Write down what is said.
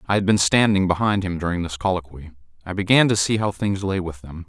I had been standing behind him during this colloquy. I began to see how things lay with them.